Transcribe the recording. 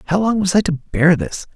How long was I to bear this?